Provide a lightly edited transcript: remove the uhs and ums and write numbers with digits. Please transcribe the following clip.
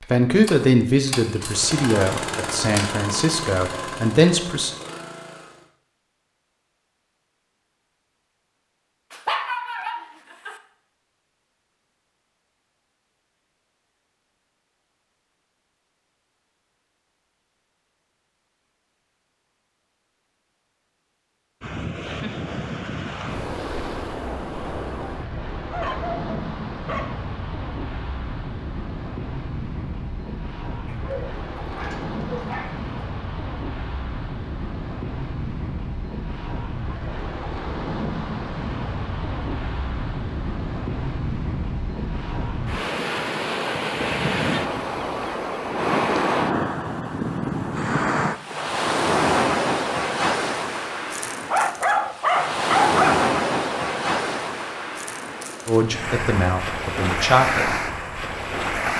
Vancouver then visited the Presidio at San Francisco and thence at the mouth of the Machaca.